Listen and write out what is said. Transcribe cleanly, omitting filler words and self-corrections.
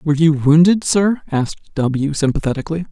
"Were you wounded, sir?" asked W sympathetically.